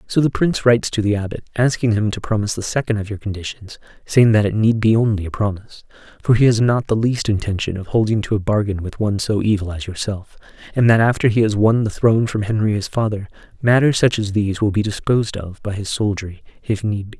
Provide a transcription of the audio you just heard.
So the prince writes to the abbot, asking him to promise the second of your conditions, saying that it need be only a promise, for he has not the least intention of holding to a bargain with one so evil as yourself, and that after he has won the throne from Henry his father, matters such as these will be disposed of by his soldiery, if need be.